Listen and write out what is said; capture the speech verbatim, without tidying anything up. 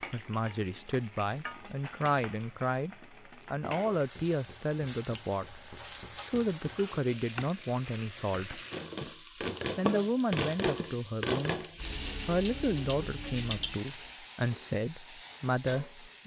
But Marjorie stood by and cried and cried, and all her tears fell into the pot, so that the cookery did not want any salt. When the woman went up to her room, her little daughter came up too, and said, "Mother,